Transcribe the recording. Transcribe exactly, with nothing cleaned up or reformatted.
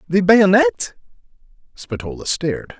The bayonet? Spatola stared.